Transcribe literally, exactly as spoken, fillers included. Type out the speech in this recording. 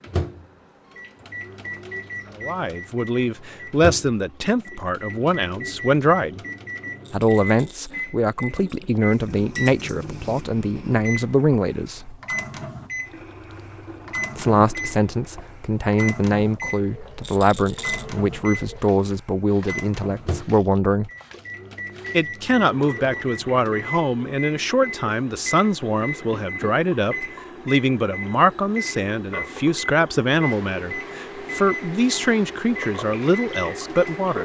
Alive would leave less than the tenth part of one ounce when dried. At all events, we are completely ignorant of the nature of the plot and the names of the ringleaders. This last sentence contains the name clue to the labyrinth in which Rufus Dawes' bewildered intellects were wandering. It cannot move back to its watery home, and in a short time the sun's warmth will have dried it up, leaving but a mark on the sand and a few scraps of animal matter. For these strange creatures are little else but water.